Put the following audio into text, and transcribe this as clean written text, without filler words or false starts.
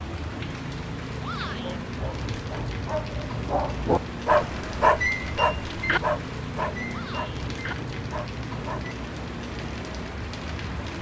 (no speech)